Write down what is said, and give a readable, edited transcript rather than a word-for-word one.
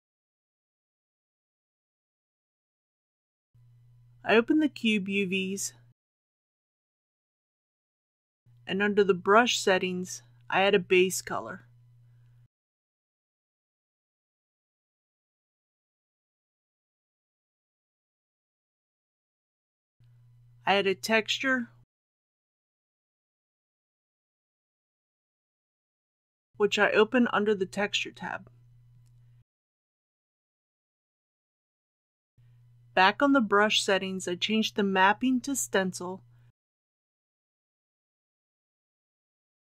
Open the cube UVs, and under the brush settings, I add a base color. I add a texture, which I open under the Texture tab. Back on the brush settings, I changed the mapping to stencil